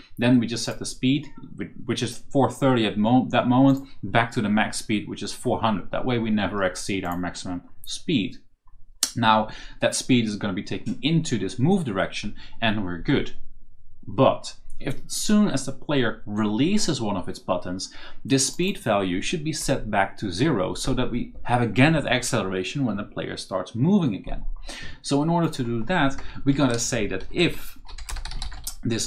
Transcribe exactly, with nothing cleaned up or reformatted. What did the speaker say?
Then we just set the speed, which is four thirty at mo that moment, back to the max speed, which is four hundred. That way we never exceed our maximum speed. Now that speed is going to be taken into this move direction and we're good. But if as soon as the player releases one of its buttons, this speed value should be set back to zero so that we have again that acceleration when the player starts moving again. So in order to do that, we gotta say that if this